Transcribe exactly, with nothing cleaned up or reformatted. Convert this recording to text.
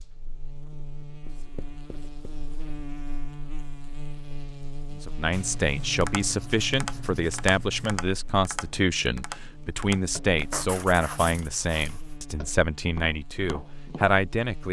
of nine states shall be sufficient for the establishment of this Constitution between the states so ratifying the same in seventeen ninety-two had identically